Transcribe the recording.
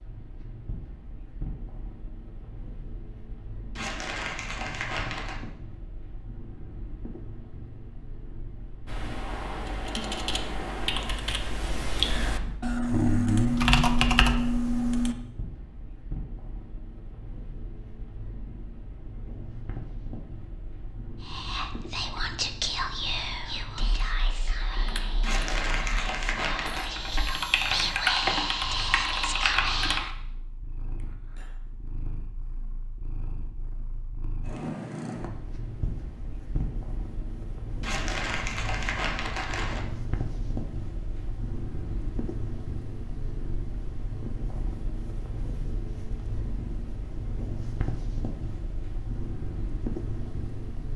(no speech)